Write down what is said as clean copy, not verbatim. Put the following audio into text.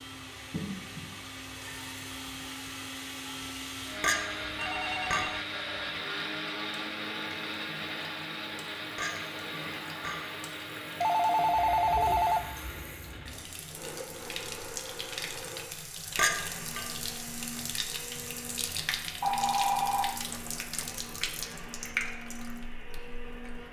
(no speech)